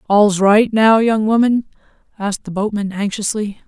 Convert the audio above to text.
"All's right now, young woman?" asked the boatman anxiously.